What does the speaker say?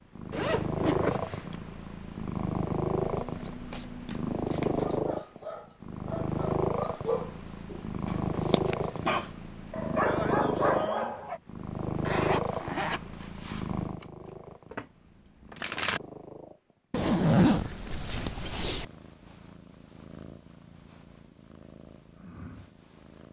(no speech)